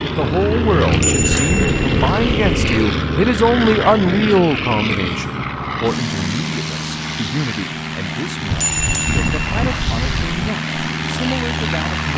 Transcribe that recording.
If the whole world should seem to combine against you, it is only unreal combination, or intermediateness to unity, and this one is the planet on a chain net, similar to that of